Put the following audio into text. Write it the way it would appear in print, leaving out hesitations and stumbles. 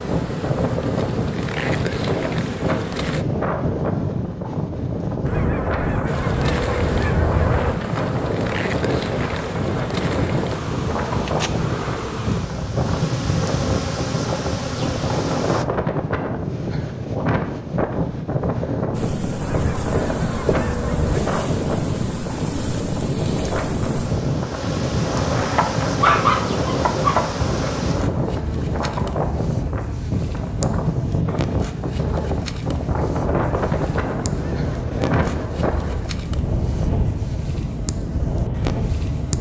(no speech)